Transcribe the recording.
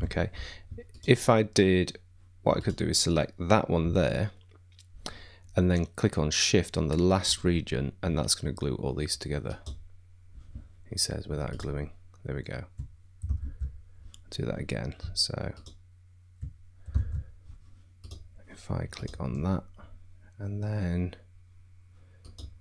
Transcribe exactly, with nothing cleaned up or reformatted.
Okay, if I did, what I could do is select that one there and then click on shift on the last region, and that's going to glue all these together, he says, without gluing. There we go. Do that again. So if I click on that and then